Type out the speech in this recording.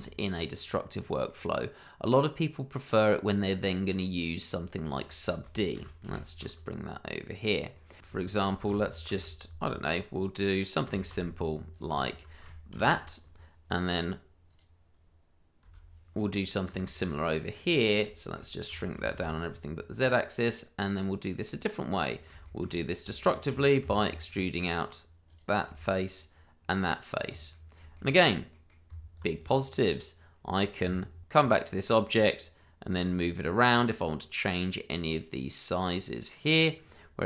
in a destructive workflow. A lot of people prefer it when they're then going to use something like subd. Let's just bring that over here. For example, let's just, I don't know, we'll do something simple like that, and then we'll do something similar over here. So let's just shrink that down on everything but the z-axis, and then we'll do this a different way. We'll do this destructively by extruding out that face and that face. And again, big positives. I can come back to this object and then move it around if I want to change any of these sizes here.